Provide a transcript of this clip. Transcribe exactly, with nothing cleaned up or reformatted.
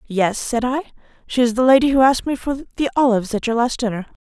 "Yes," said I. "She is the lady who asked me for the olives at your last dinner."